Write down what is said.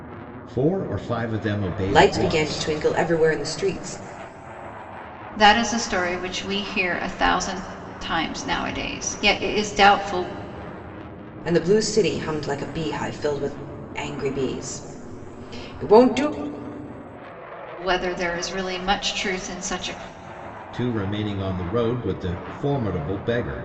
4 or 5 of them obeyed. Lights began to twinkle everywhere in the streets. That is a story which we hear 1,000 times nowadays, yet it is doubtful. And the blue city hummed like a beehive filled with angry bees. It won't do. Whether there is really much truth in such a... 2 remaining on the road with the formidable beggar.